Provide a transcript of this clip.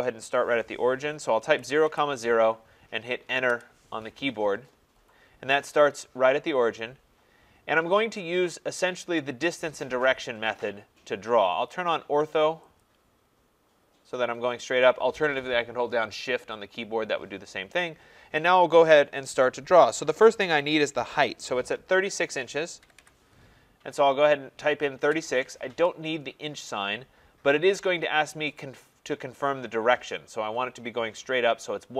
Go ahead and start right at the origin. So I'll type 0, 0 and hit enter on the keyboard. And that starts right at the origin. And I'm going to use essentially the distance and direction method to draw. I'll turn on ortho so that I'm going straight up. Alternatively, I can hold down shift on the keyboard. That would do the same thing. And now I'll go ahead and start to draw. So the first thing I need is the height. So it's at 36 inches. And so I'll go ahead and type in 36. I don't need the inch sign, but it is going to ask me to confirm the direction. So I want it to be going straight up, so it's 1